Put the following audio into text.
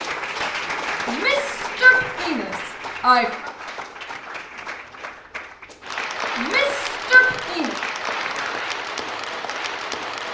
Mr. Penis, Mr. Penis.